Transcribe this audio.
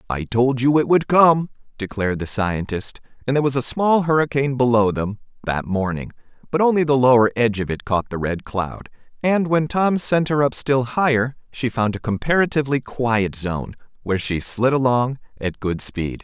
"I told you it would come," declared the scientist, and there was a small hurricane below them that morning, but only the lower edge of it caught the red cloud. And when Tom sent her up still higher, she found a comparatively quiet zone where she slid along at good speed.